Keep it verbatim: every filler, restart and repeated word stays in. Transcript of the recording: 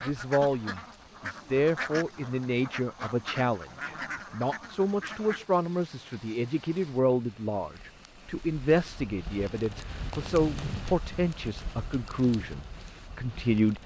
This volume is therefore in the nature of a challenge, not so much to astronomers as to the educated world at large, to investigate the evidence for so portentous a conclusion. Continued